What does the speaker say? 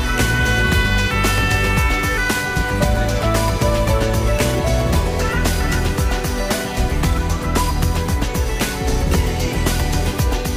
(no speech)